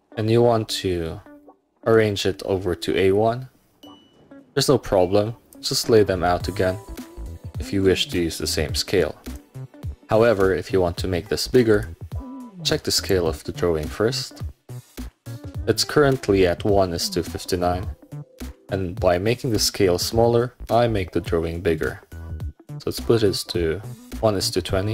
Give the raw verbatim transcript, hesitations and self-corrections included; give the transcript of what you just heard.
and you want to arrange it over to A one, there's no problem, just lay them out again if you wish to use the same scale. However, if you want to make this bigger, check the scale of the drawing first. It's currently at one is to fifty-nine, and by making the scale smaller, I make the drawing bigger. So let's put it to one is to twenty.